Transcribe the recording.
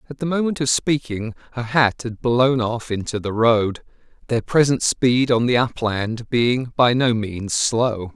At the moment of speaking, her hat had blown off into the road, their present speed on the upland being by no means slow.